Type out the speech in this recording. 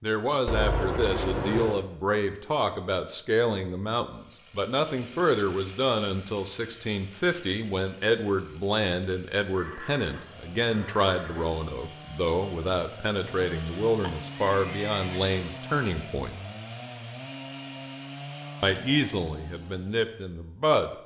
There was, after this, a deal of brave talk about scaling the mountains, but nothing further was done until 1650, when Edward Bland and Edward Pennant again tried the Roanoke, though without penetrating the wilderness far beyond Lane's turning point. Might easily have been nipped in the bud.